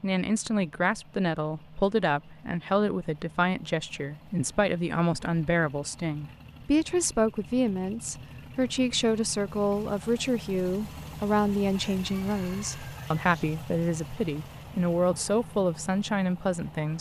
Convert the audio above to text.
Nan instantly grasped the nettle, pulled it up, and held it with a defiant gesture, in spite of the almost unbearable sting. Beatrice spoke with vehemence. Her cheeks showed a circle of richer hue around the unchanging rose. I'm happy that it is a pity, in a world so full of sunshine and pleasant things,